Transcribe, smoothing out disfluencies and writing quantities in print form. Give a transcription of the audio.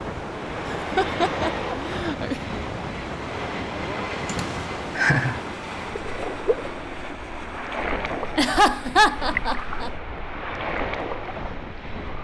(no speech)